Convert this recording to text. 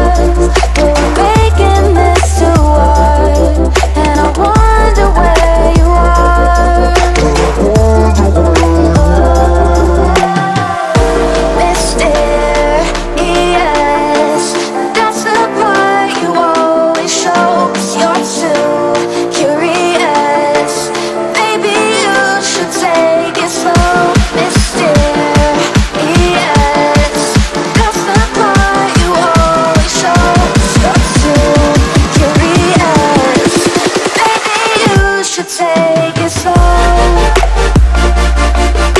(no speech)